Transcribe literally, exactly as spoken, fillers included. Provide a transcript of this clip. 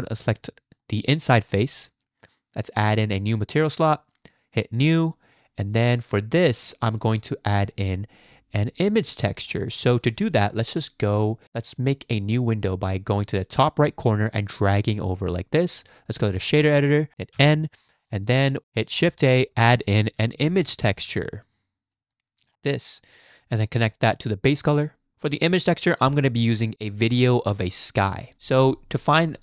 select the inside face. Let's add in a new material slot, hit new, and then for this, I'm going to add in an image texture. So to do that, let's just go, let's make a new window by going to the top right corner and dragging over like this. Let's go to the shader editor, hit N, and then hit Shift A, add in an image texture. This, and then connect that to the base color. For the image texture, I'm going to be using a video of a sky. So to find